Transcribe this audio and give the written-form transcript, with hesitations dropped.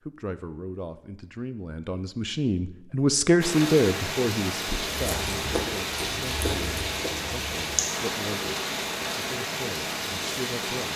Hoopdriver rode off into dreamland on his machine and was scarcely there before he was pitched back and stood upright.